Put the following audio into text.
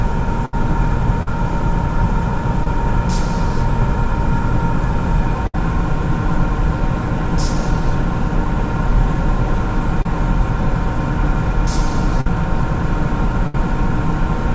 (no speech)